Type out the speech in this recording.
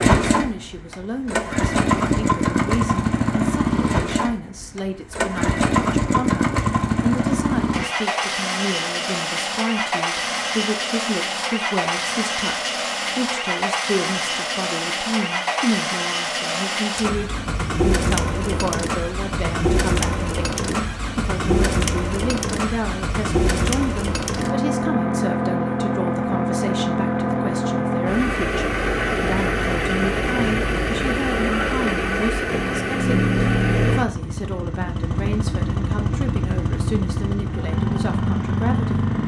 As soon as she was alone with her, people of reason and supple shyness laid its benign touch upon her, and the desire to speak became merely a dim disquietude, to which his lips, his words, his touch reached her as through a mist of bodily pain. He made no answer, and he continued, "You tell me before I go that they have to come back in victory." He felt a momentary relief when Gary presently joined them, but his coming served only to draw the conversation back to the question of their own future, and Anna felt a new pang as she heard him calmly and lucidly discussing it. The Fuzzies had all abandoned Rainsford and come trooping over as soon as the manipulator was off contragravity.